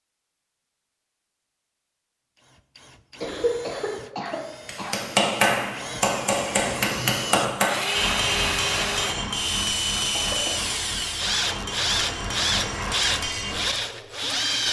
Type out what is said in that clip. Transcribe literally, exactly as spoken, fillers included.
(no speech)